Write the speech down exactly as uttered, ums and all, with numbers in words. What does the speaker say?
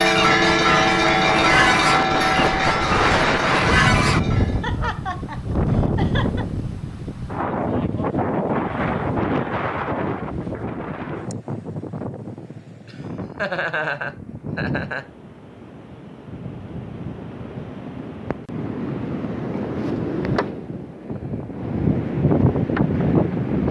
(no speech)